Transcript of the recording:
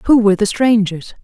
Who were the strangers?